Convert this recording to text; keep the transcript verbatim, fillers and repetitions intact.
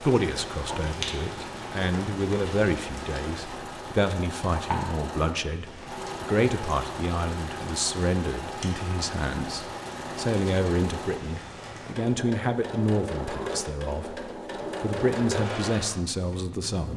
Claudius crossed over to it, and within a very few days, without any fighting or bloodshed, the greater part of the island was surrendered into his hands. Sailing over into Britain, began to inhabit the northern parts thereof, for the Britons had possessed themselves of the southern.